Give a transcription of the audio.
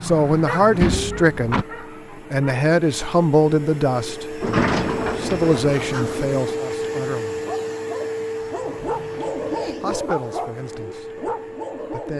So when the heart is stricken and the head is humbled in the dust, civilization fails us utterly. Hospitals, for instance.